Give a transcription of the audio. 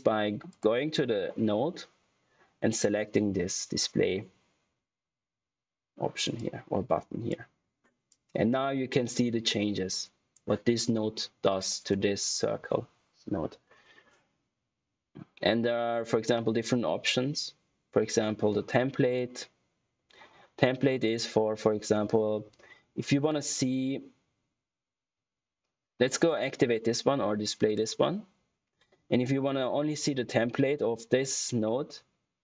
by going to the node and selecting this display option here or button here. And now you can see the changes, what this node does to this circle node. And there are, for example, different options. For example, the template. Template is for example, if you want to see, let's go activate this one or display this one. And if you want to only see the template of this node,